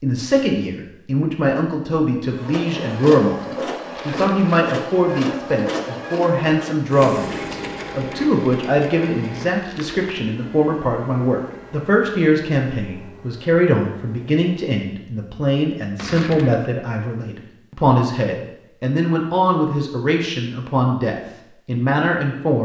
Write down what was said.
In the second year, in which my uncle Toby took Liege and Bouremont, he thought he might afford the expense of 4 handsome drawbridges, of 2 of which I have given an exact description in the former part of my work. The first year's campaign was carried on from beginning to end in the plain and simple method I have related, upon his head, and then went on with his oration upon death, in manner and form